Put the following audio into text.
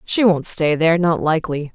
She won't stay there, not likely.